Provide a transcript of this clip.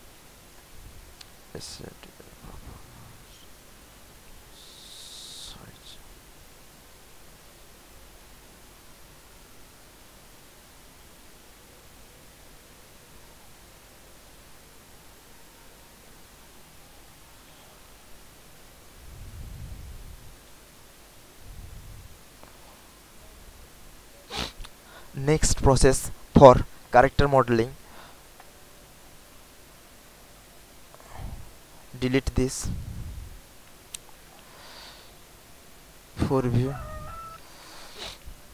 Next process for character modeling. Delete this. For view